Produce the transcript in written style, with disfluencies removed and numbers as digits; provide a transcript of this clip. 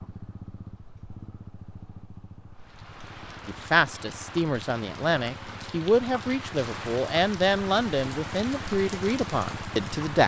The fastest steamers on the Atlantic, he would have reached Liverpool and then London within the period agreed upon. To the deck.